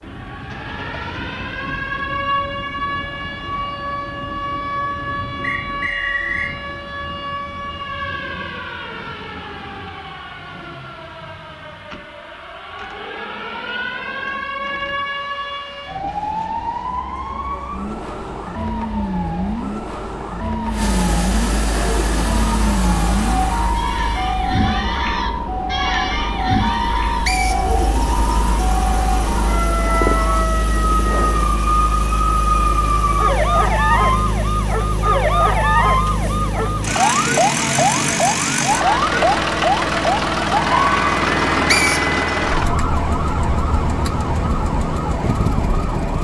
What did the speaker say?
(no speech)